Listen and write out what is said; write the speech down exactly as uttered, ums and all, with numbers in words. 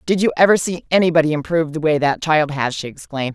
Did you ever see anybody improve the way that child has?" she exclaimed.